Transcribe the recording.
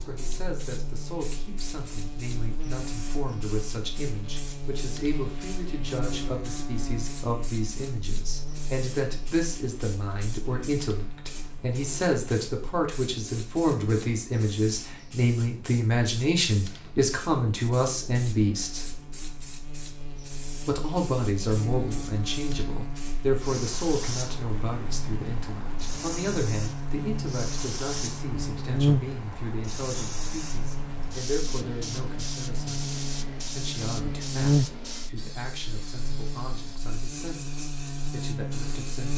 For it says that the soul keeps something, namely, not informed with such image, which is able freely to judge of the species of these images, and that this is the mind or intellect. And he says that the part which is informed with these images, namely, the imagination, is common to us and beasts. But all bodies are mobile and changeable, therefore the soul cannot know bodies through the intellect. On the other hand, the intellect does not receive substantial being through the intelligent species, and therefore there is no comparison of potentiality to act, to the action of sensible objects on his senses, and to the act of sense